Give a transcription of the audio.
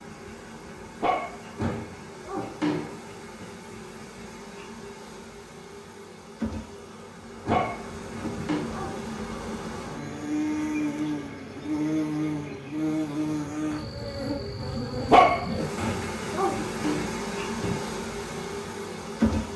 (no speech)